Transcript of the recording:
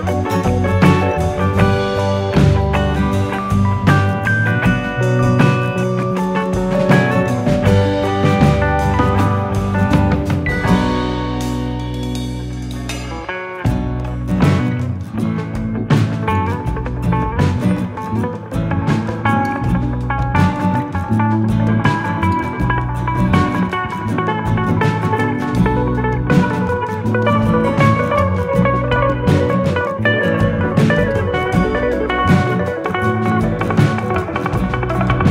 (no speech)